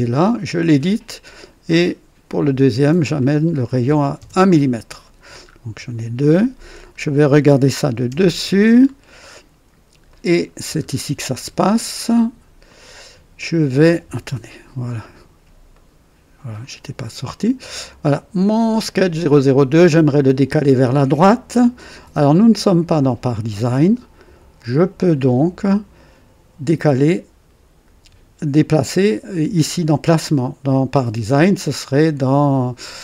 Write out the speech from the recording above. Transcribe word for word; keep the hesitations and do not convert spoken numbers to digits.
Et là, je l'édite et pour le deuxième, j'amène le rayon à un millimètre. Donc j'en ai deux. Je vais regarder ça de dessus. Et c'est ici que ça se passe. Je vais... Attendez, voilà. Voilà, j'étais pas sorti. Voilà, mon sketch zéro zéro deux, j'aimerais le décaler vers la droite. Alors nous ne sommes pas dans Part Design. Je peux donc décaler, déplacer ici dans Placement. Dans Part Design, ce serait dans